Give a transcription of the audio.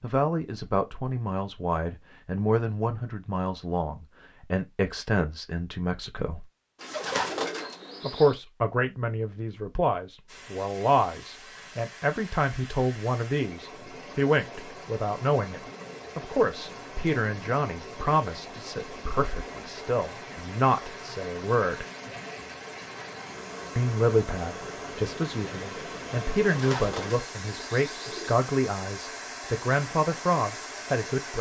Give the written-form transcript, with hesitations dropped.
The valley is about 20 miles wide and more than 100 miles long and extends into Mexico. Of course, a great many of these replies were lies, and every time he told one of these, he winked without knowing it. Of course, Peter and Johnny promised to sit perfectly still and not say a word. Green lily pad, just as usual, and Peter knew by the look in his great goggly eyes that Grandfather Frog had a good breakfast.